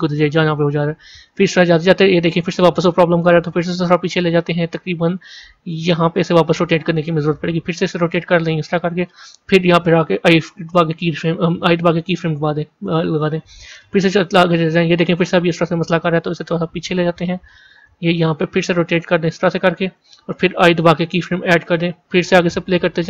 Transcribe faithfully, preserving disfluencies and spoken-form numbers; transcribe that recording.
गुजर जाना पे हो जा रहा है। फिर इस तरह जाते जाते ये देखिए फिर से वापस वो प्रॉब्लम कर रहा है, तो फिर से थोड़ा पीछे ले जाते हैं, तकरीबन यहाँ पे से वापस रोटेट करने की जरूरत पड़ेगी। फिर से इसे रोटेट कर लेंगे इस तरह करके, फिर यहाँ पे आके आई दबा के की फ्रेम आई दबा के की फ्रेम दबा दे लगा दें, फिर से आगे जाएंगे। ये देखें फिर से अभी इस तरह से मसला कर रहा है, तो इसे थोड़ा पीछे ले जाते हैं, ये यहाँ पे फिर से रोटेट कर दें इस तरह से करके, और फिर आई दबा के की फ्रेम ऐड कर दें, फिर से आगे से प्ले करते